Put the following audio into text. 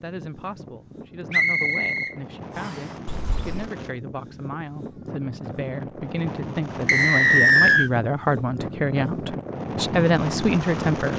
That is impossible. She does not know the way, and if she found it, she could never carry the box a mile," said Mrs. Bear, beginning to think that the new idea might be rather a hard one to carry out. Which evidently sweetened her temper,